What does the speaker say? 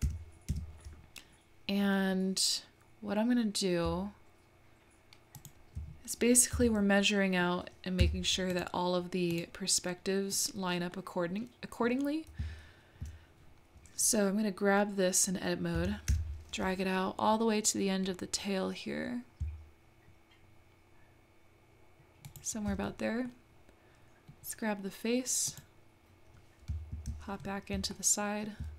And what I'm going to do is basically we're measuring out and making sure that all of the perspectives line up accordingly. So I'm going to grab this in edit mode, drag it out all the way to the end of the tail here. Somewhere about there. Let's grab the face, pop back into the side,